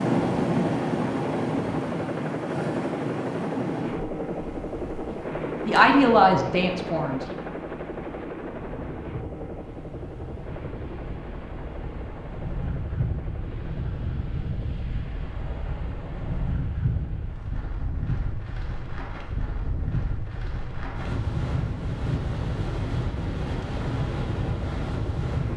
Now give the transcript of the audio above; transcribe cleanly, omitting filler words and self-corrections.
The idealized dance forms.